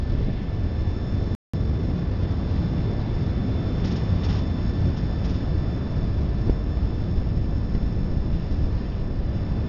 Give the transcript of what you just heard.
(no speech)